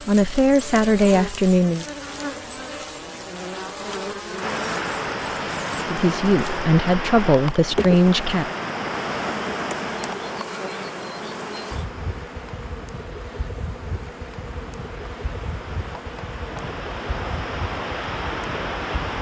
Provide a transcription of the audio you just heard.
On a fair Saturday afternoon in his youth and had trouble with a strange cat.